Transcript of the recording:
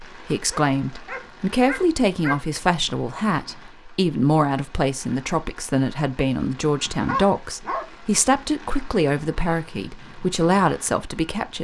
he exclaimed, and carefully taking off his fashionable hat, even more out of place in the tropics than it had been on the Georgetown docks, he slapped it quickly over the parakeet, which allowed itself to be captured.